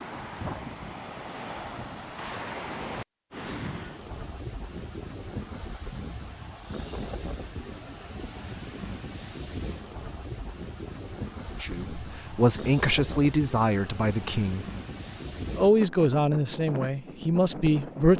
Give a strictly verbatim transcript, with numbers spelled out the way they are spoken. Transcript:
Was anxiously desired by the king. It always goes on in the same way. He must be virtuous